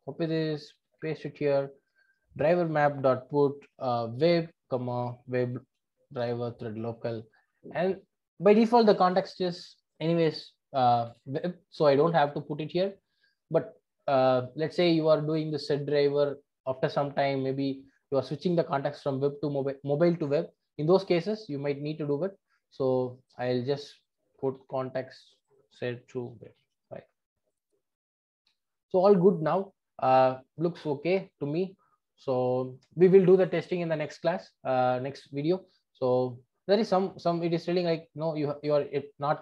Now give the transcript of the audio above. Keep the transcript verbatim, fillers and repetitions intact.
copy this, paste it here. Driver map dot put uh, web, comma web driver thread local, and by default the context is anyways uh, web, so I don't have to put it here. But uh, let's say you are doing the set driver after some time, maybe you are switching the context from web to mobile, mobile to web. In those cases, you might need to do it. So I'll just put context set to web, right? So all good now. Uh, looks okay to me. So we will do the testing in the next class, uh, next video. So there is some, some it is telling like, no, you, you are not